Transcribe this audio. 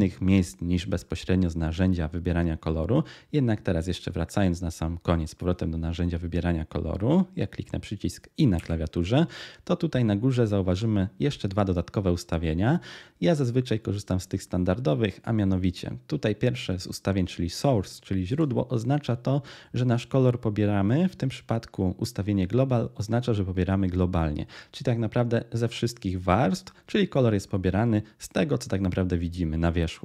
innych miejsc niż bezpośrednio z narzędzia wybierania koloru. Jednak teraz jeszcze wracając na sam koniec z powrotem do narzędzia wybierania koloru, jak kliknę przycisk i na klawiaturze, to tutaj na górze zauważymy jeszcze 2 dodatkowe ustawienia. Ja zazwyczaj korzystam z tych standardowych, a mianowicie tutaj pierwsze z ustawień, czyli source, czyli źródło, oznacza to, że nasz kolor pobieramy. W tym przypadku ustawienie global oznacza, że pobieramy globalnie, czyli tak naprawdę ze wszystkich warstw, czyli kolor jest pobierany z tego, co tak naprawdę widzimy na wierzchu.